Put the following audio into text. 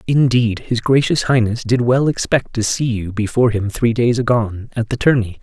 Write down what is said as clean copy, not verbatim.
Indeed, his gracious highness did well expect to see you before him 3 days agone at the tourney,